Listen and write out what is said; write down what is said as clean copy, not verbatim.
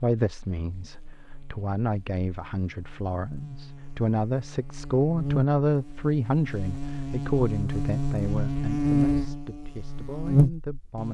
By this means, to one I gave 100 florins, to another 60, to another 300, according to that they were infamous, detestable, and abominable.